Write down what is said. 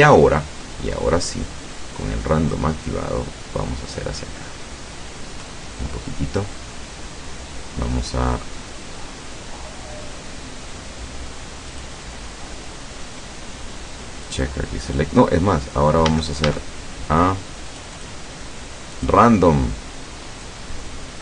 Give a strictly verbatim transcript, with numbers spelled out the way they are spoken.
Y ahora, y ahora sí, con el random activado, vamos a hacer hacia acá. Un poquitito. Vamos a checker y select. No, es más, ahora vamos a hacer a random